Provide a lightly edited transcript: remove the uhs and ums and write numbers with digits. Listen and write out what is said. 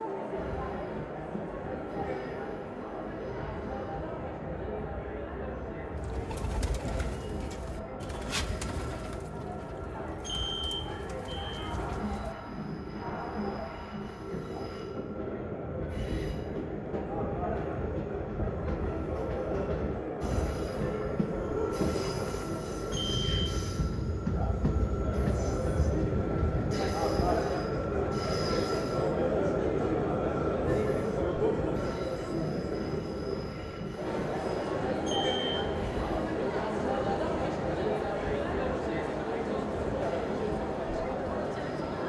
(no speech)